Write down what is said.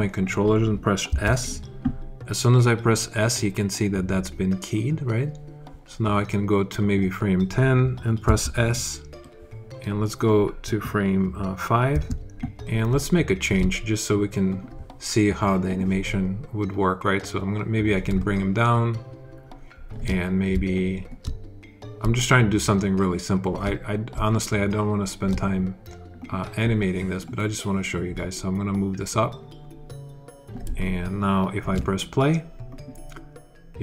my controllers and press S. As soon as I press S, you can see that that's been keyed, right? So now I can go to maybe frame 10 and press S, and let's go to frame 5, and let's make a change just so we can see how the animation would work, right? So maybe I can bring him down, and maybe I'm just trying to do something really simple. Honestly, I don't want to spend time animating this, but I just want to show you guys. So I'm going to move this up, and now if I press play,